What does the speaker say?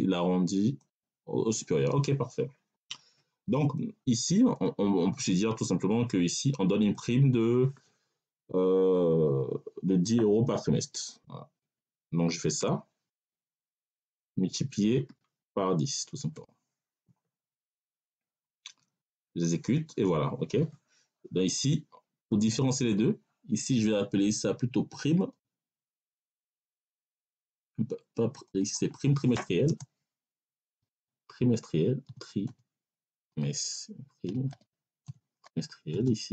il arrondit au supérieur. Ok, parfait. Donc, ici, on peut se dire tout simplement qu'ici, on donne une prime de 10 € par trimestre. Voilà. Donc, je fais ça, multiplié par 10, tout simplement. J'exécute, et voilà, ok. Donc, ici, pour différencier les deux, ici, je vais appeler ça plutôt prime. Ici, c'est prime trimestrielle. Trimestrielle, trimestrielle, ici.